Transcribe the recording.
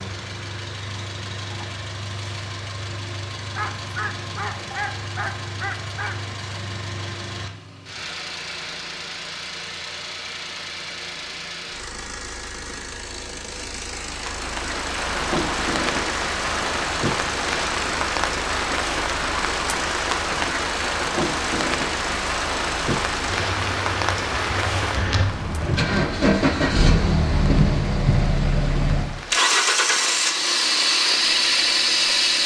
(no speech)